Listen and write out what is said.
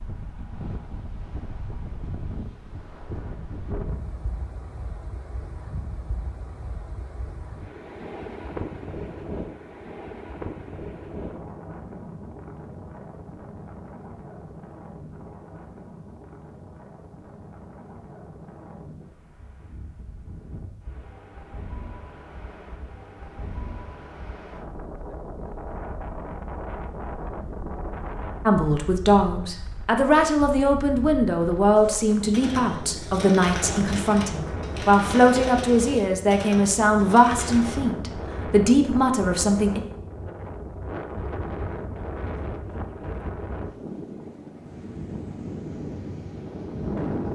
Rambled with dogs. At the rattle of the opened window, the world seemed to leap out of the night and confront him. While floating up to his ears, there came a sound vast and faint, the deep mutter of something.